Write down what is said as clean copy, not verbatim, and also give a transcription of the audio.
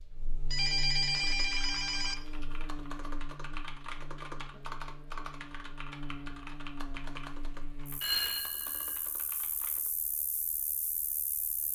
(no speech)